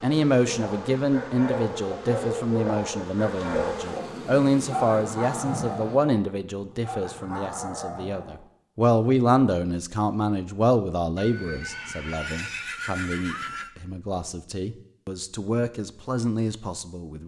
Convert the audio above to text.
Any emotion of a given individual differs from the emotion of another individual, only insofar as the essence of the one individual differs from the essence of the other. "Well, we landowners can't manage well with our labourers," said Levin, handing him a glass of tea. "Was to work as pleasantly as possible with